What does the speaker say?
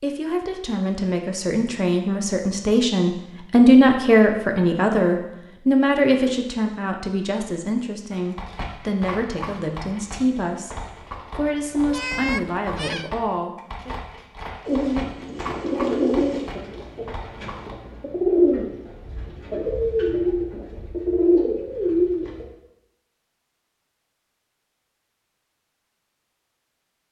If you have determined to make a certain train from a certain station and do not care for any other, no matter if it should turn out to be just as interesting, then never take a Lipton's tea bus, for it is the most unreliable of all.